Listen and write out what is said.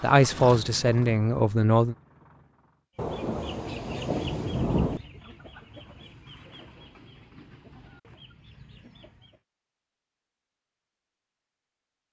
The ice falls descending over the northern